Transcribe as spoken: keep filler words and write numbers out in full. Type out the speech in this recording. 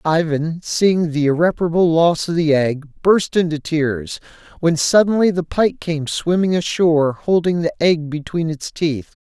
Ivan, seeing the irreparable loss of the egg, burst into tears, when suddenly the pike came swimming ashore, holding the egg between its teeth.